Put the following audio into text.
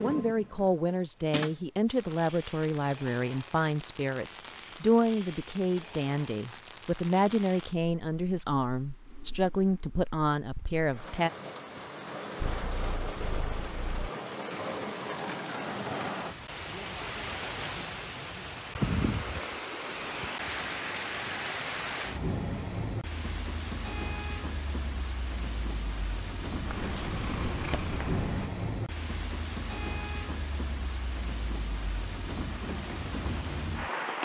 One very cold winter's day, he entered the laboratory library in fine spirits, doing the decayed dandy, with imaginary cane under his arm, struggling to put on a pair of